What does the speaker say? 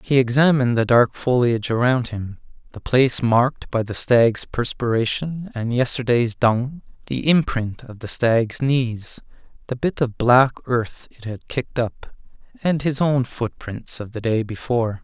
He examined the dark foliage around him, the place marked by the stag's perspiration and yesterday's dung, the imprint of the stag's knees, the bit of black earth it had kicked up, and his own footprints of the day before.